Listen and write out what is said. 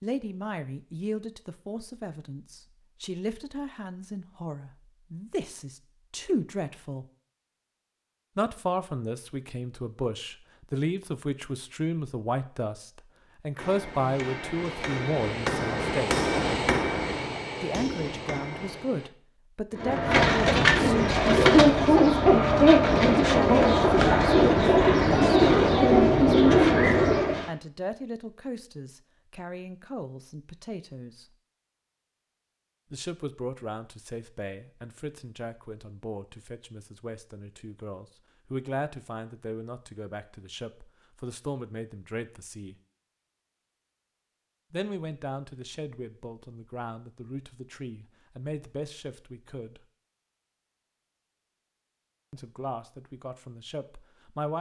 Lady Myrie yielded to the force of evidence. She lifted her hands in horror. "This is too dreadful." Not far from this we came to a bush, the leaves of which were strewn with a white dust, and close by were 2 or 3 more in the same state. The anchorage ground was good, but the depth of water and to dirty little coasters carrying coals and potatoes. The ship was brought round to Safe Bay, and Fritz and Jack went on board to fetch Mrs. West and her 2 girls, who were glad to find that they were not to go back to the ship, for the storm had made them dread the sea. Then we went down to the shed we had built on the ground at the root of the tree, and made the best shift we could. Of glass that we got from the ship, my wife